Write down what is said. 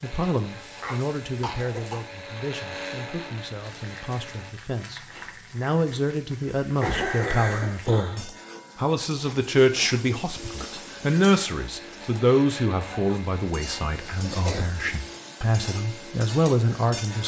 The Parliament, in order to repair their broken condition and put themselves in a posture of defense, now exerted to the utmost their power and authority. Palaces of the church should be hospitals and nurseries for those who have fallen by the wayside and are perishing. Capacity, as well as an art and